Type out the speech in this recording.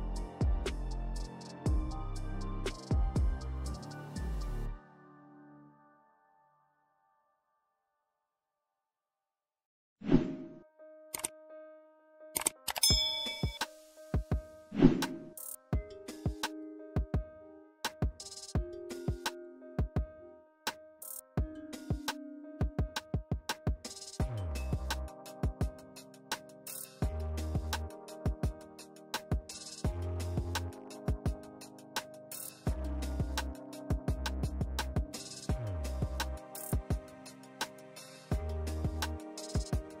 (no speech)